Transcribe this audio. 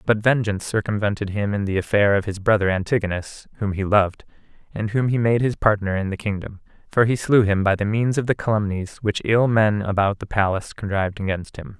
But vengeance circumvented him in the affair of his brother Antigonus, whom he loved, and whom he made his partner in the kingdom. For he slew him by the means of the calumnies which ill men about the palace contrived against him.